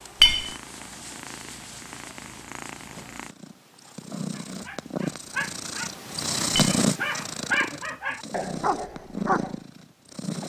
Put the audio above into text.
(no speech)